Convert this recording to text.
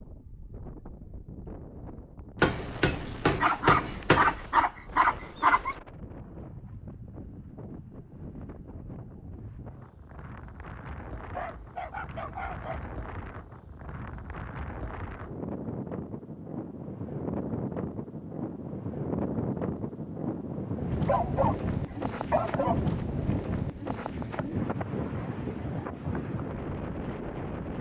(no speech)